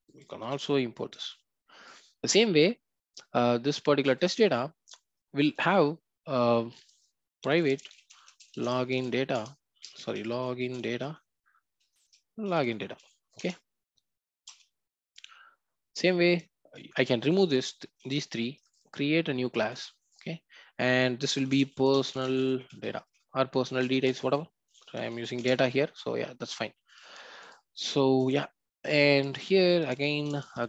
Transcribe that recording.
You can also import this. The same way, this particular test data will have private login data. Sorry, login data. Okay. Same way, I can remove these three, create a new class. Okay, and this will be personal data or personal details, whatever. So I'm using data here, so yeah, that's fine. So yeah, and here again,